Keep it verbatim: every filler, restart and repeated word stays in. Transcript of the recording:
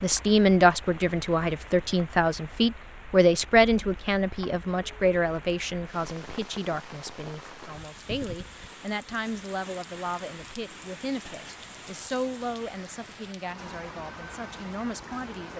The steam and dust were driven to a height of thirteen thousand feet, where they spread into a canopy of much greater elevation, causing pitchy darkness beneath almost daily, and at times the level of the lava in the pit within a pit is so low and the suffocating gases are evolved in such enormous quantities